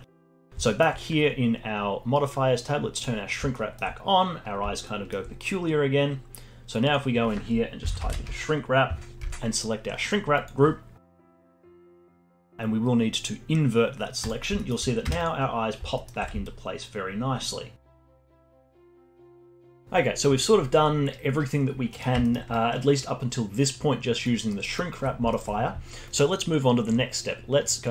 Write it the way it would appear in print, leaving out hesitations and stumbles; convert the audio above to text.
So back here in our modifiers tab, let's turn our shrink wrap back on. Our eyes kind of go peculiar again. So now if we go in here and just type in shrink wrap and select our shrink wrap group, and we will need to invert that selection, you'll see that now our eyes pop back into place very nicely. Okay, so we've sort of done everything that we can, at least up until this point, just using the shrink wrap modifier. So let's move on to the next step. Let's go